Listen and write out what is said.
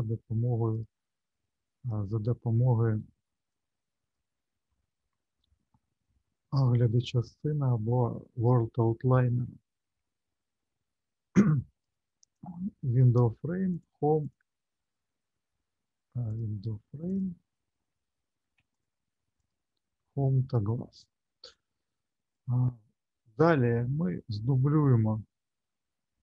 за допомогою огляду частини або World Outliner. Window Frame, Home, Window Frame, Home та Glass. Далі ми здублюємо